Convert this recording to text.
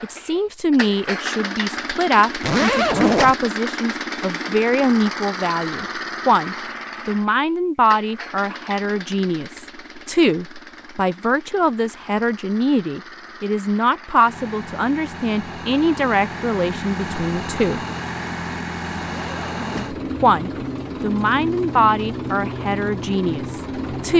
It seems to me it should be split up into two propositions of very unequal value. 1. The mind and body are heterogeneous. 2. By virtue of this heterogeneity, it is not possible to understand any direct relation between the two. 1. The mind and body are heterogeneous.